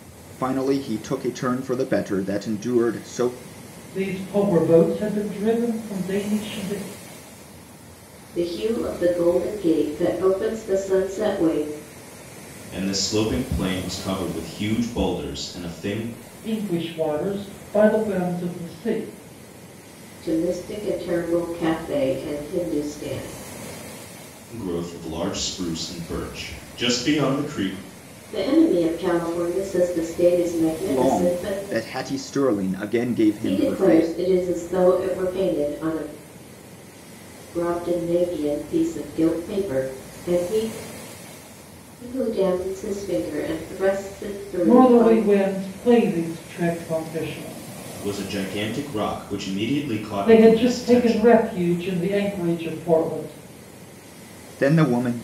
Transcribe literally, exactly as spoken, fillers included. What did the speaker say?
Finally, he took a turn for the better that endured so... These poor boats had been driven from Danish to... The hue of the golden gate that opens the sunset wake. And the sloping plain was covered with huge boulders and a thin... Pinkish waters by the bends of the sea. To mystic eternal cafe and Hindustan. Growth of large spruce and birch. Just beyond the creek. The enemy of California says the state is magnificent, Long, but... that Hattie Sterling again gave him the face. He declares it is as though it were painted on a Brobdingnagian piece of gilt paper, and he... who dampens his finger and thrusts it through... Northerly winds play these tracks on fishermen. Was a gigantic rock which immediately caught... They had just taken refuge in the anchorage of Portland. Then the woman